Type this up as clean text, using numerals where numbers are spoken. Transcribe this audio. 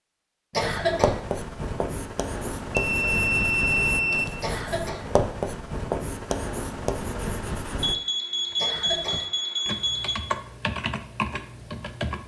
(no speech)